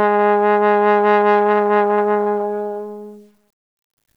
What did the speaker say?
(no speech)